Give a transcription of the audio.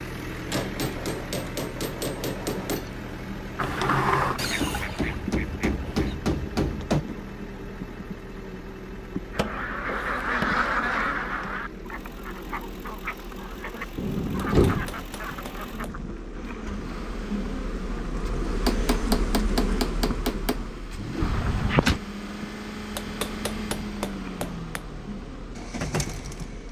(no speech)